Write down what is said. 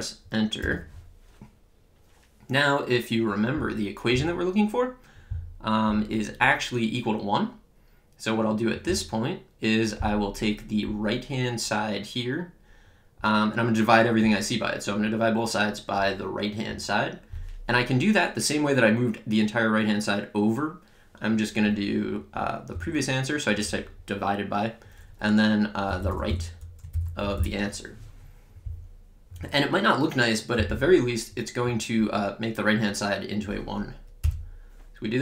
Press enter. Now, if you remember, the equation that we're looking for is actually equal to 1. So what I'll do at this point is I will take the right-hand side here, and I'm going to divide everything I see by it. So I'm going to divide both sides by the right-hand side. And I can do that the same way that I moved the entire right-hand side over. I'm just going to do the previous answer, so I just type divided by, and then the right of the answer. And it might not look nice, but at the very least, it's going to make the right-hand side into a 1.